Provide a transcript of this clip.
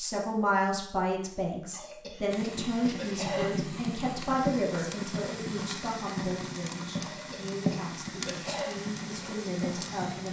several miles by its banks, then it turned eastward and kept by the river until it reached the Humboldt Range, near the extreme eastern limit of Nevada.